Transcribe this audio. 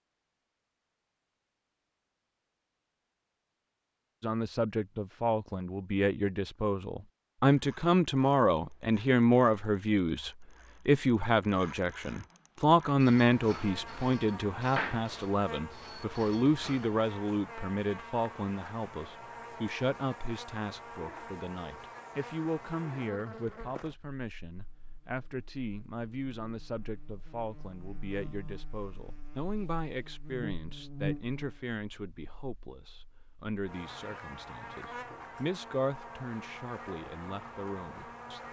On the subject of Falkland will be at your disposal. I'm to come tomorrow and hear more of her views, if you have no objection." The clock on the mantelpiece pointed to 11:30 before Lucy the resolute permitted Falkland the helpless to shut up his task-book for the night. "If you will come here, with Papa's permission, after tea, my views on the subject of Falkland will be at your disposal." Knowing by experience that interference would be hopeless under these circumstances, Miss Garth turned sharply and left the room.